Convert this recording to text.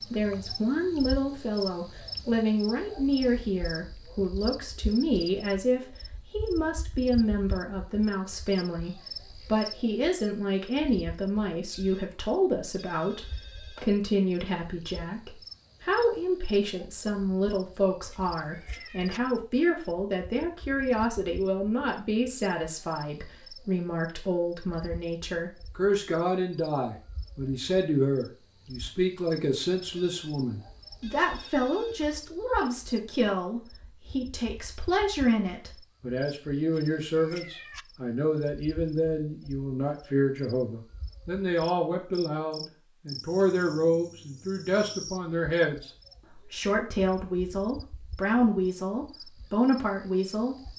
There is one little fellow living right near here who looks to me as if he must be a member of the Mouse family, but he isn't like any of the Mice you have told us about," continued Happy Jack. "How impatient some little folks are, and how fearful that their curiosity will not be satisfied," remarked Old Mother Nature. "Curse God and die," but he said to her, "You speak like a senseless woman." "That fellow just loves to kill. He takes pleasure in it." "But as for you and your servants, I know that even then you will not fear Jehovah." Then they all wept aloud and tore their robes and threw dust upon their heads. Short-tailed Weasel, Brown Weasel, Bonaparte Weasel,